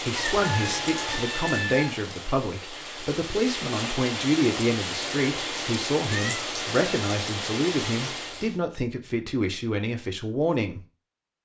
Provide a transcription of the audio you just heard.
He swung his stick to the common danger of the public, but the policeman on point duty at the end of the street, who saw him, recognised and saluted him, did not think it fit to issue any official warning.